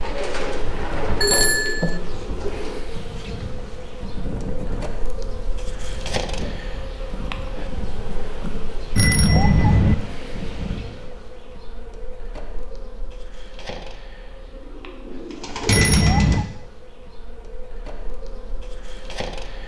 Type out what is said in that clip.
(no speech)